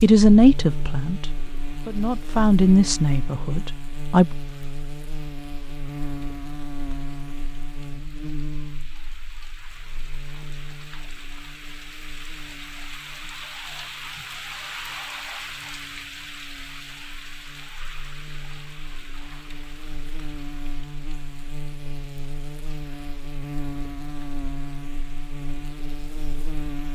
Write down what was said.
It is a native plant, but not found in this neighborhood.